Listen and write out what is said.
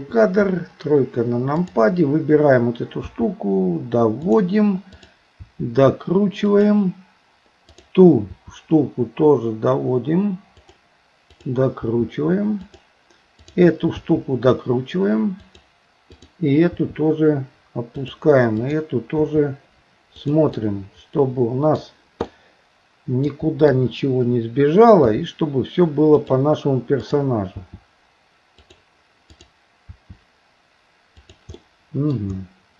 кадр, тройка на нампаде, выбираем вот эту штуку, доводим, докручиваем, ту штуку тоже доводим, докручиваем, эту штуку докручиваем, и эту тоже опускаем, и эту тоже смотрим, чтобы у нас никуда ничего не сбежало и чтобы все было по нашему персонажу.